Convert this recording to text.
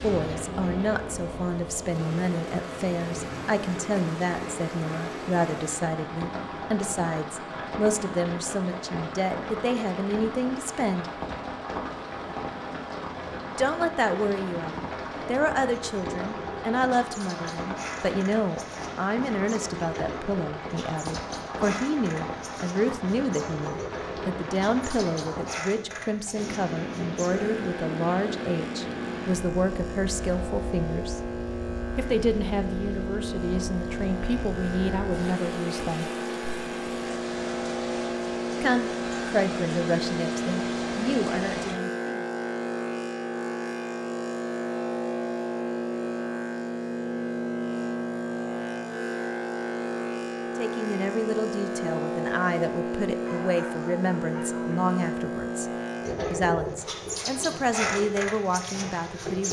Boys are not so fond of spending money at fairs, I can tell you that, said Nora, rather decidedly. And besides, most of them are so much in debt that they haven't anything to spend. Don't let that worry you, Ellen. There are other children, and I love to mother them. But you know, I'm in earnest about that pillow, he added, for he knew, and Ruth knew that he knew, that the down pillow with its rich crimson cover embroidered with a large H was the work of her skillful fingers. If they didn't have the universities and the trained people we need, I would never use them. Come, cried Brenda, rushing up to them. You are not doing taking in every little detail with an eye that would put it away for remembrance long afterwards. It was Ellen's, and so presently they were walking about the pretty